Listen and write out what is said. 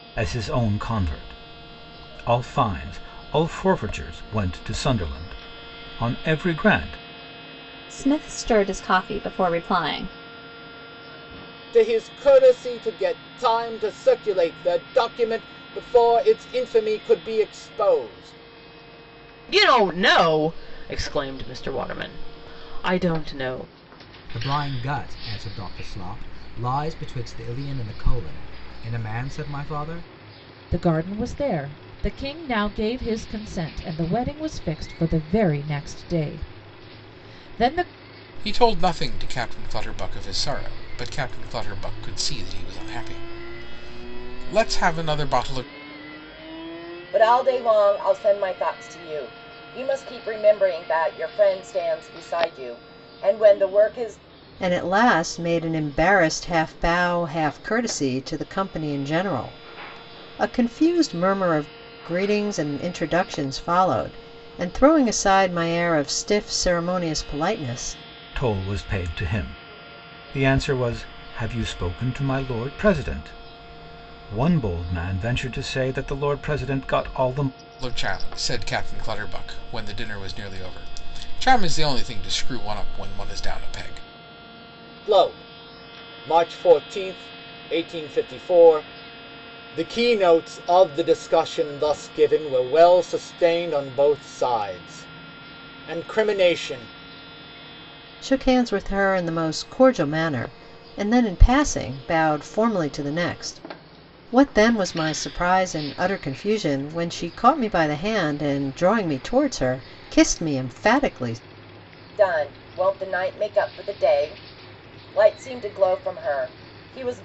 as his own convert. All fines, all forfeitures went to Sunderland, on every grant. Smith stirred his coffee before replying. To his courtesy to get time to circulate the document before its infamy could be exposed. You don't know! Exclaimed Mr. Waterman. I don't know. The blind gut, answered Dr. Slop, lies betwixt the ilion and the colon. In a man, said my father. The garden was there. The king now gave his consent, and the wedding was fixed for the very next day. Then He told nothing to Captain Clutterbuck of his sorrow, but Captain Clutterbuck could see that he was unhappy. Let's have another bottle of... But all day long I'll send my thoughts to you. You must keep remembering that your friend stands beside you, and when the work is... And at last made an embarrassed half-bow, half-courtesy to the company in general. A confused murmur of greetings and introductions followed, and throwing aside my air of stiff, ceremonious politeness, toll was paid to him. The answer was, "Have you spoken to my Lord President?" One bold man ventured to say that the Lord President got all the... "Look, Cham," said Captain Clutterbuck, when the dinner was nearly over. "Cham is the only thing to screw one up when one is down a peg." Globe, March 14th, 1854. The keynotes of the discussion thus given were well sustained on both sides. Incrimination. Shook hands with her in the most cordial manner, and then in passing bowed formally to the next. What then was my surprise and utter confusion when she caught me by the hand and, drawing me towards her, kissed me emphatically. Done. Won't the night make up for the day? Light seemed to glow from her. He was